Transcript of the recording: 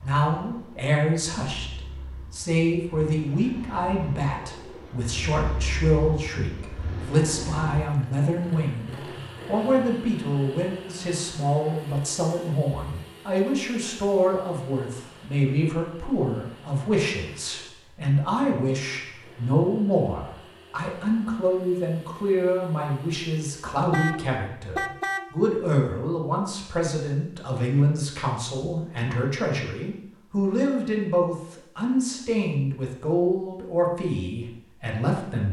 Now air is hushed, save where the weak-eyed bat, with short, shrill shriek, flits by on leathern wing, or where the beetle winds his small but sullen horn. I wish her store of worth may leave her poor of wishes, and I wish no more. I unclothe and clear my wishes' cloudy character. Good Earl, once President of England's Council and her Treasury, who lived in both unstained with gold or fee, and left them